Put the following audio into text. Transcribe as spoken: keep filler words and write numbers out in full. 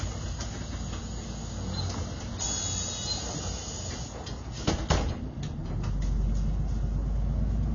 (no speech)